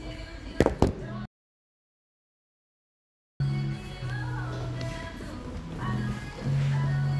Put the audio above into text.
(no speech)